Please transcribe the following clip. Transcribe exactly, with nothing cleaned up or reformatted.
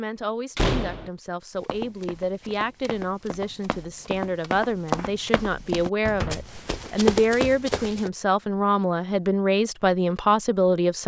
meant always to conduct himself so ably that if he acted in opposition to the standard of other men, they should not be aware of it, and the barrier between himself and Romola had been raised by the impossibility of